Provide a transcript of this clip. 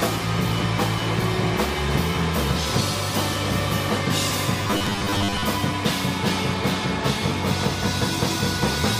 (no speech)